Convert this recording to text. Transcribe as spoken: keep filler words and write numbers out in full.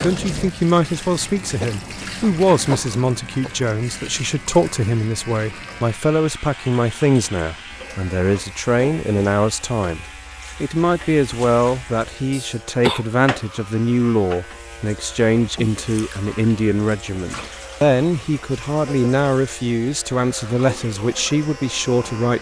Don't you think you might as well speak to him? Who was Missus Montacute Jones that she should talk to him in this way? My fellow is packing my things now, and there is a train in an hour's time. It might be as well that he should take advantage of the new law and exchange into an Indian regiment. Then he could hardly now refuse to answer the letters which she would be sure to write